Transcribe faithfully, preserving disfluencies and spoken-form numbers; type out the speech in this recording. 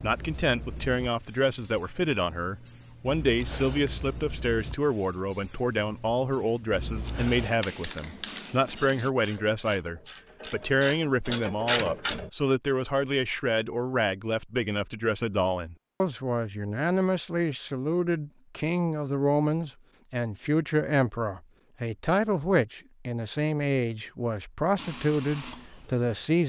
Not content with tearing off the dresses that were fitted on her, one day Sylvia slipped upstairs to her wardrobe and tore down all her old dresses and made havoc with them, not sparing her wedding dress either, but tearing and ripping them all up, so that there was hardly a shred or rag left big enough to dress a doll in. Charles was unanimously saluted King of the Romans and future Emperor, a title which, in the same age, was prostituted to the Caesar.